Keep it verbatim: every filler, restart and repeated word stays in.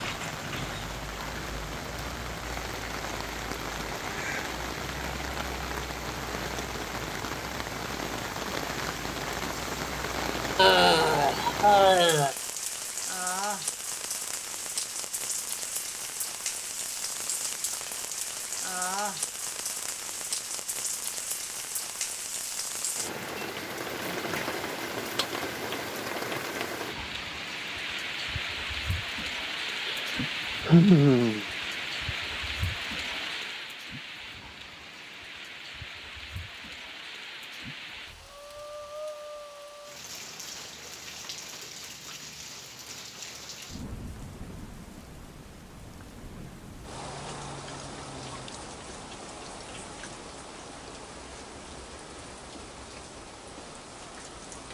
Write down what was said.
Uh, uh. Uh. Mm-hmm.